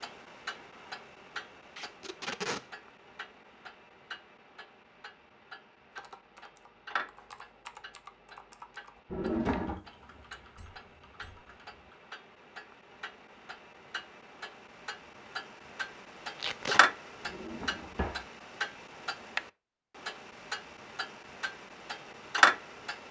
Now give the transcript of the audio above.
(no speech)